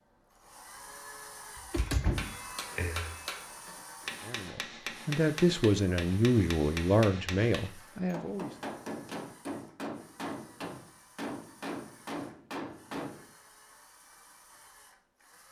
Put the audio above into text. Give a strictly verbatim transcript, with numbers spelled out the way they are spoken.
And that this was an unusually large male, I have always thought.